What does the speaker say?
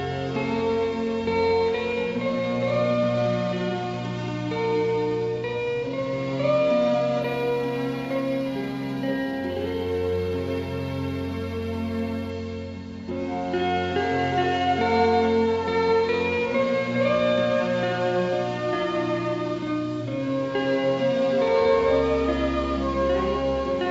(no speech)